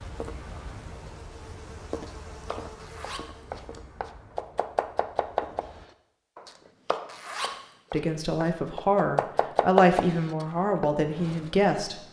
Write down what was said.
Against a life of horror, a life even more horrible than he had guessed.